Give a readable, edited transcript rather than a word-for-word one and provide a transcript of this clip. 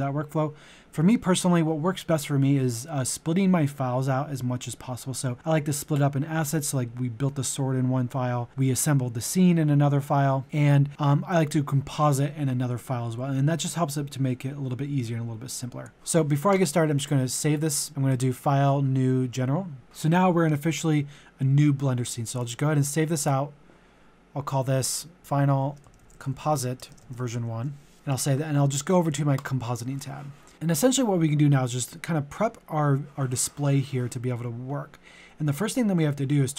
that workflow. For me personally, what works best for me is splitting my files out as much as possible. So I like to split up in assets. So like we built the sword in one file, we assembled the scene in another file, and I like to composite in another file as well. And that just helps it to make it a little bit easier and a little bit simpler. So before I get started, I'm just going to save this. I'm going to do File, New, General. So now we're in officially a new Blender scene. So I'll just go ahead and save this out. I'll call this Final Composite version 1. And I'll save that, and I'll just go over to my compositing tab. And essentially what we can do now is just kind of prep our display here to be able to work. And the first thing that we have to do is